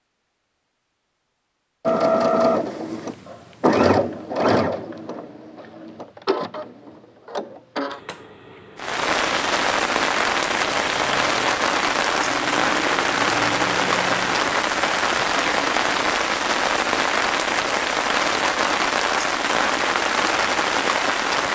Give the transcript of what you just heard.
(no speech)